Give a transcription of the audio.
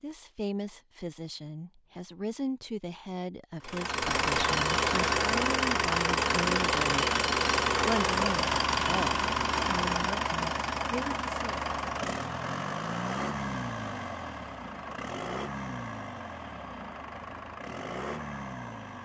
This famous physician has risen to the head of his profession entirely by his own ability, wondering where did he sleep?